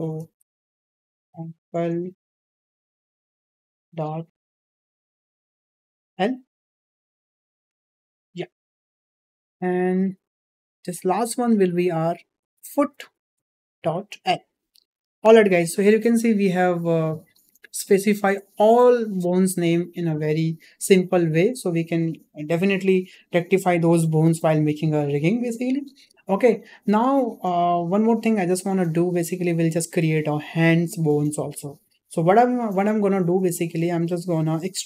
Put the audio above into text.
So sample dot l. Yeah. And this last one will be our foot dot l. Alright guys, so here you can see we have specify all bones name in a very simple way, so we can definitely rectify those bones while making a rigging basically. Okay, now one more thing I just want to do, basically we'll just create a hands bones also. So what I'm gonna do, basically I'm just gonna